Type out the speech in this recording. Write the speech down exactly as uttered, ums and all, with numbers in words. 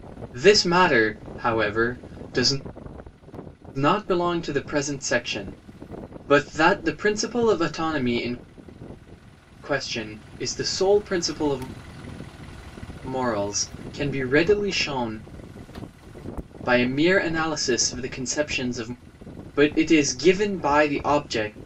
This matter, however, does not belong to the present section, but that the principle of autonomy in question is the sole principle of morals can be readily shown by a mere analysis of the conceptions of, but it is given by the object